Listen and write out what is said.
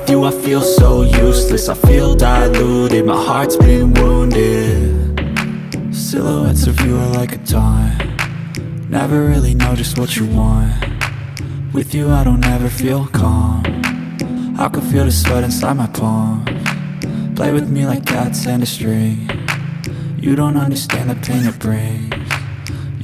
you, I feel so useless, I feel diluted, my heart's been wounded. Silhouettes of you are like a taunt, never really know just what you want. With you I don't ever feel calm, I can feel the sweat inside my palms. Play with me like cats and a string, you don't understand the pain it brings.